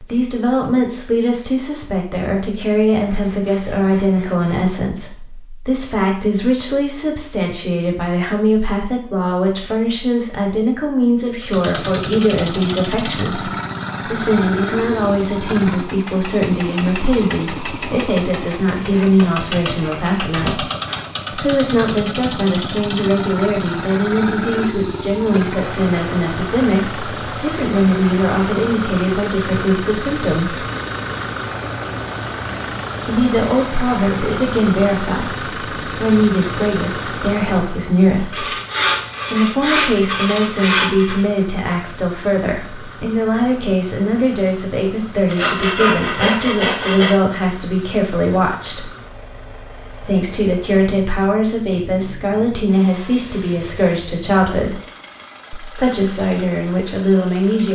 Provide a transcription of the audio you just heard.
These developments lead us to suspect that Urticaria and pemphigus are identical in essence. This fact is richly substantiated by the homeopathic law, which furnishes identical means of cure for either of these affections. This end is not always attained with equal certainty and rapidity, if Apis is not given in alteration with Athena. Who has not been struck by the strange irregularity that in a disease which generally sets in as an epidemic, different remedies are often indicated by different groups of symptoms? Indeed, the old proverb is again verified: where need is greatest, there help is nearest. In the former case, the medicine should be permitted to act still further. In the latter case, another dose of Apis 30 should be given, after which the result has to be carefully watched. Thanks to the curative powers of Apis, scarlatina has ceased to be a scourge to childhood. Such a cider in which a little magnesia